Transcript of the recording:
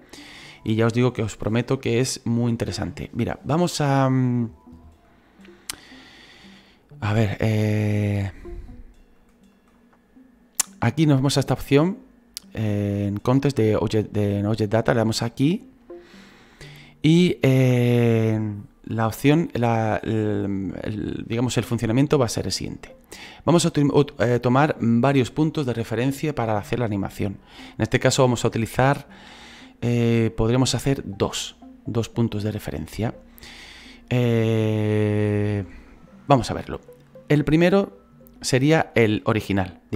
Y ya os digo que os prometo que es muy interesante. Mira, vamos a... A ver, aquí nos vamos a esta opción en Contest de Object Data, le damos aquí y la opción, digamos el funcionamiento va a ser el siguiente. Vamos a tomar varios puntos de referencia para hacer la animación. En este caso vamos a utilizar, podremos hacer dos puntos de referencia. Vamos a verlo. El primero sería el original.